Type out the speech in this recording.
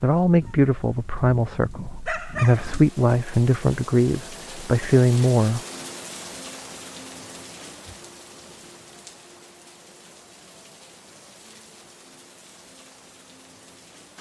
that all make beautiful the primal circle, and have sweet life in different degrees by feeling more.